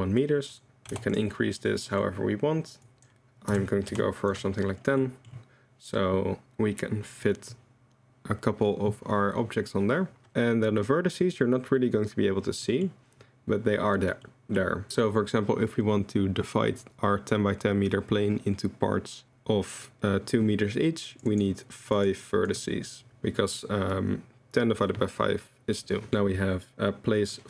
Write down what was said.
1 meters. We can increase this however we want. I'm going to go for something like 10. So we can fit a couple of our objects on there. And then the vertices you're not really going to be able to see, but they are there. So for example, if we want to divide our 10 by 10 meter plane into parts of 2 meters each, we need 5 vertices because 10 divided by 5 is 2. Now we have a place